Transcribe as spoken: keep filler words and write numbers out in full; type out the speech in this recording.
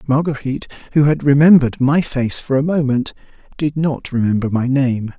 Marguerite, who had remembered my face for a moment, did not remember my name.